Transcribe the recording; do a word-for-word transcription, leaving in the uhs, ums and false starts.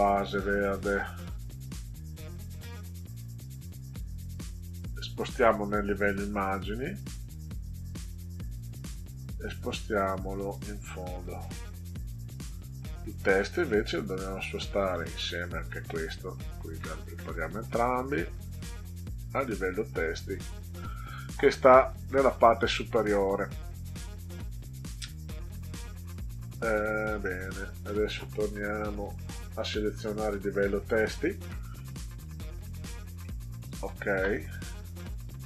Laser verde. Spostiamo nel livello immagini e spostiamolo in fondo. Il testo invece dobbiamo spostare insieme anche a questo, qui già lo prepariamo entrambi a livello testi, che sta nella parte superiore. Eh, bene, adesso torniamo a selezionare il livello testi. Ok,